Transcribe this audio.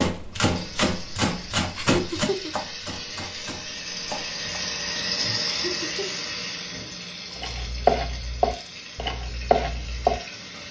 (no speech)